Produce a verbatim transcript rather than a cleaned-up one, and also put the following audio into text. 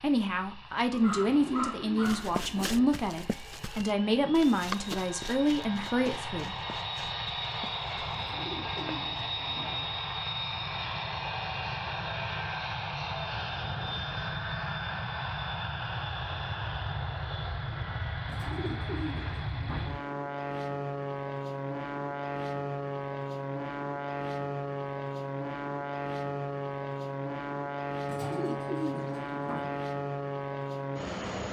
Anyhow, I didn't do anything to the Indians' watch more than look at it, and I made up my mind to rise early and hurry it through.